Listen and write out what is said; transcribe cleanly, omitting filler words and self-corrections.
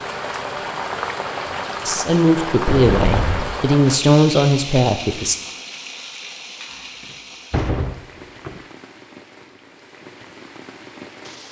Sen moved quickly away, hitting the stones on his path with his